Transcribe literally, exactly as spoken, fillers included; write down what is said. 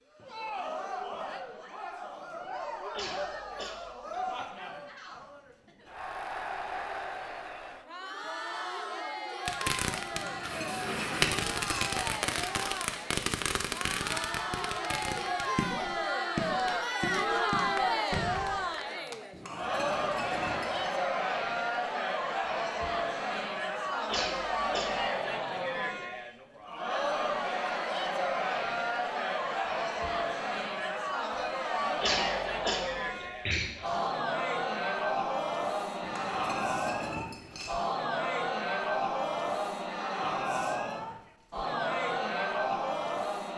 (no speech)